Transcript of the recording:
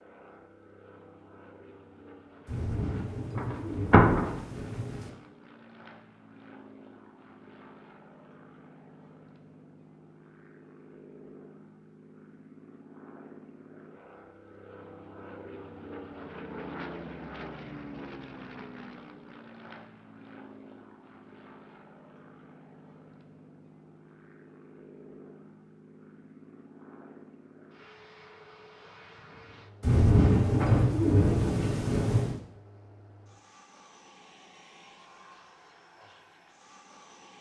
(no speech)